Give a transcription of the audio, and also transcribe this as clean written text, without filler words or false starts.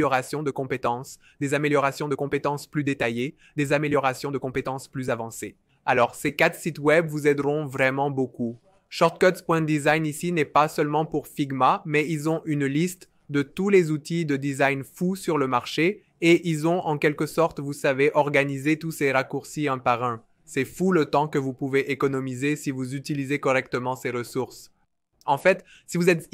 améliorations de compétences, des améliorations de compétences plus détaillées, des améliorations de compétences plus avancées. Alors, ces 4 sites web vous aideront vraiment beaucoup. Shortcuts.design ici n'est pas seulement pour Figma, mais ils ont une liste de tous les outils de design fous sur le marché et ils ont en quelque sorte, vous savez, organisé tous ces raccourcis un par un. C'est fou le temps que vous pouvez économiser si vous utilisez correctement ces ressources. En fait, si vous êtes